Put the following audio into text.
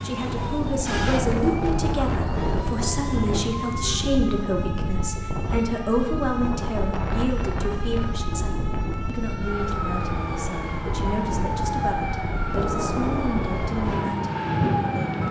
She had to pull herself resolutely together, for suddenly she felt ashamed of her weakness, and her overwhelming terror yielded to feverish excitement. She could not read the writing on the side, but she noticed that just above it, there was a small indent in the writing.